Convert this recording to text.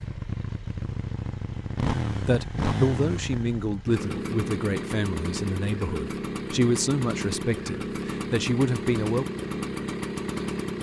That, although she mingled little with the great families in the neighbourhood, she was so much respected that she would have been a welcome